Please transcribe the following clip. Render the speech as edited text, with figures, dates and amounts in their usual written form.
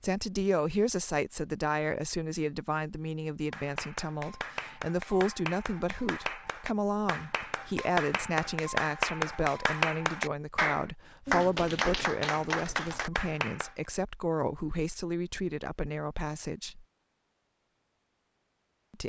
"Santo Dio, here's a sight," said the dyer, as soon as he had divined the meaning of the advancing tumult. "And the fools do nothing but hoot. Come along," he added, snatching his axe from his belt and running to join the crowd, followed by the butcher and all the rest of his companions, except Goro, who hastily retreated up a narrow passage.